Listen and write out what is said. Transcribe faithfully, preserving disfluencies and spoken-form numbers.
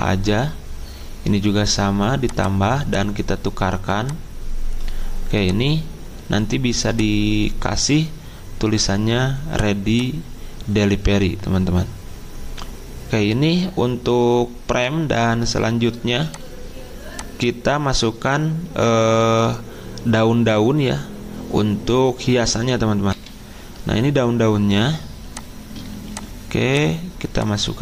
aja. Ini juga sama, ditambah dan kita tukarkan. Oke, ini nanti bisa dikasih tulisannya ready delivery, teman-teman. Oke, ini untuk frame, dan selanjutnya kita masukkan daun-daun eh, ya untuk hiasannya, teman-teman. Nah, ini daun-daunnya. Oke, kita masukkan.